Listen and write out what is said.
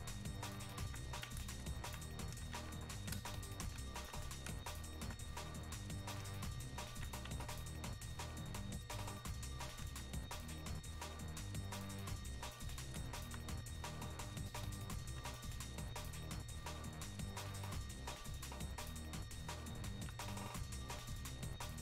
(no speech)